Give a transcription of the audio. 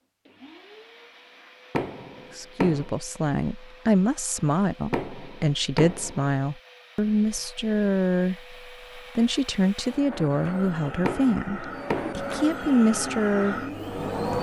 Excusable slang. I must smile. And she did smile. Mr. Then she turned to Theodora, who held her fan. It can't be Mr.